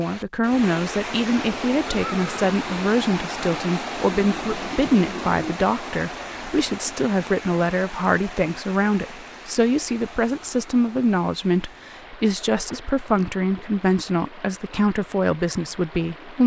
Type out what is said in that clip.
The Colonel knows that even if we had taken a sudden aversion to Stilton, or been forbidden it by the doctor, we should still have written a letter of hearty thanks around it. So you see the present system of acknowledgment is just as perfunctory and conventional as the counterfoil business would be.